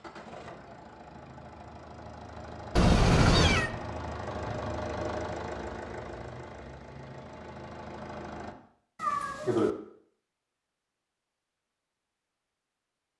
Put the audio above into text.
(no speech)